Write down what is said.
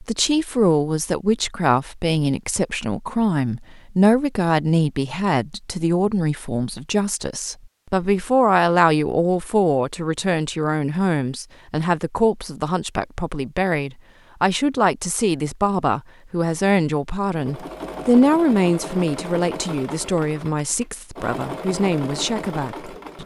The chief rule was that witchcraft being an exceptional crime, no regard need be had to the ordinary forms of justice. But before I allow you all 4 to return to your own homes and have the corpse of the hunchback properly buried, I should like to see this barber, who has earned your pardon. There now remains for me to relate to you the story of my 6th brother, whose name was Schacabac.